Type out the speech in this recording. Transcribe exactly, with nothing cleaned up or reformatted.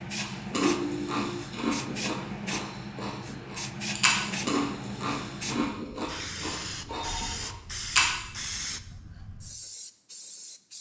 (no speech)